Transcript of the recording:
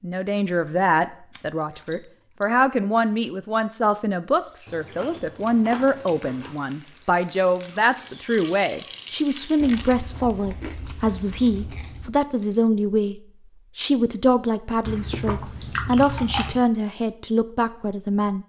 "No danger of that," said Rochfort, "for how can one meet with oneself in a book, Sir Philip, if one never opens one? By Jove, that's the true way." She was swimming breast forward, as was he, for that was his only way, she with a dog-like paddling stroke, and often she turned her head to look backward at the man